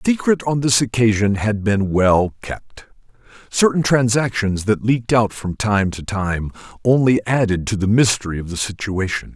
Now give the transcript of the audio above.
secret on this occasion had been well kept. Certain transactions that leaked out from time to time only added to the mystery of the situation.